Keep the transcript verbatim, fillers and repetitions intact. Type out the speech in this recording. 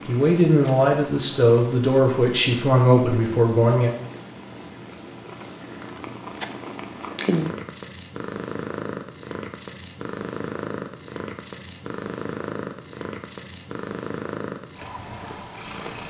He waited in the light of the stove, the door of which she flung open before going in. Can